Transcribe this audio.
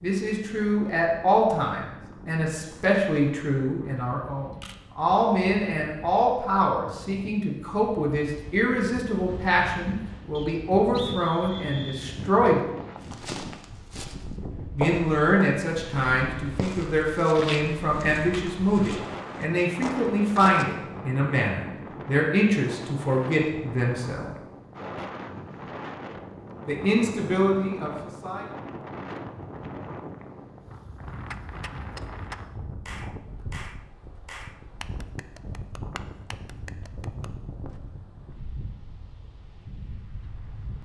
This is true at all times, and especially true in our own. All men and all powers seeking to cope with this irresistible passion will be overthrown and destroyed. Men learn at such times to think of their fellow men from ambitious motives, and they frequently find it, in a manner, their interest to forget themselves. The instability of society.